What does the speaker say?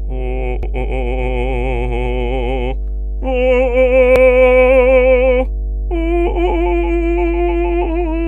(no speech)